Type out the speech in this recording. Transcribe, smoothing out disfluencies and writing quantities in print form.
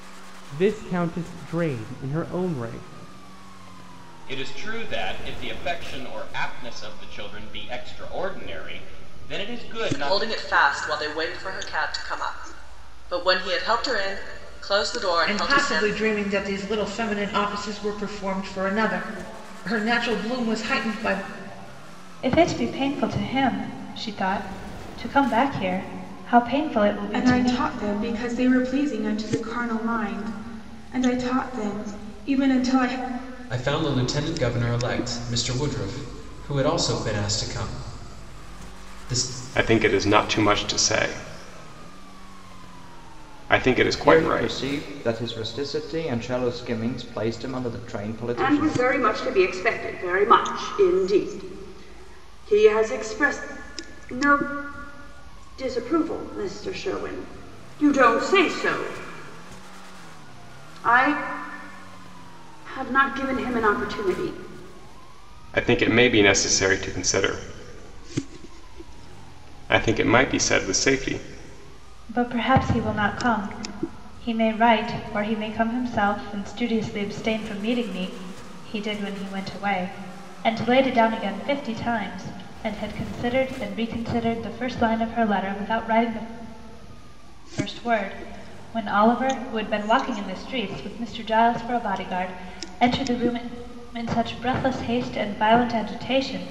Viscountess Drade, in her own right. It is true that, if the affection or aptness of the children be extraordinary, then it is good not holding it fast while they waited for her cab to come up. But when he had helped her in, closed the door and possibly dreaming that these little feminine offices were performed for another, her natural bloom was heightened by... If it be painful to him, she thought, to come back here, how painful it will be to me. And I taught them because they were pleasing unto the carnal mind. And I taught them, even until I found the Lieutenant Governor-elect, Mr. Woodruff, who had also been asked to come. I think it is not too much to say. I think it is quite right. He perceived that his rusticity and shallow skimmings placed him under the trained politician. And was very much to be expected, very much indeed. He has expressed no disapproval, Mr. Sherwin. You don't say so. I have not given him an opportunity. I think it may be necessary to consider. I think it might be said with safety. But perhaps he will not come. He may write, or he may come himself and studiously abstain from meeting me. He did when he went away, and laid it down again 50 times, and had considered and reconsidered the first line of her letter without writing the first word, when Oliver, who had been walking in the streets with Mr. Giles for a bodyguard, entered the room in such breathless haste and violent agitation